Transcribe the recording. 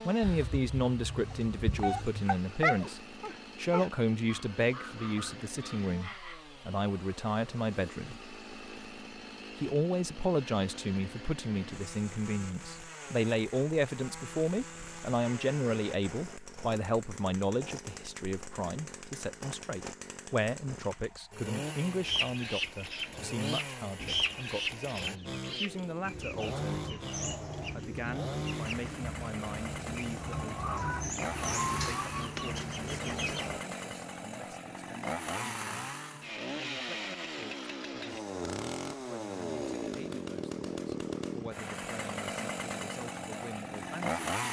When any of these nondescript individuals put in an appearance, Sherlock Holmes used to beg for the use of the sitting room, and I would retire to my bedroom. He always apologised to me for putting me to this inconvenience. They lay all the evidence before me, and I am generally able, by the help of my knowledge of the history of crime, to set them straight. Where in the tropics could an English army doctor have seen much hardship and got his arm? Choosing the latter alternative, I began by making up my mind to leave the hotel. Whether the plan was simply the result of a whim or fancy,